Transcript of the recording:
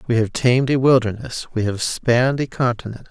We have tamed a wilderness. We have spanned a continent.